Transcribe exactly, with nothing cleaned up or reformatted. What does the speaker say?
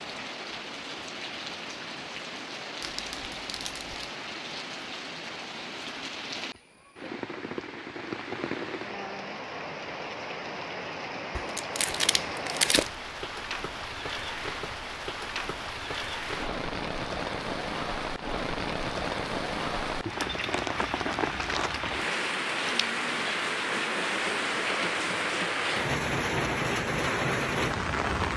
(no speech)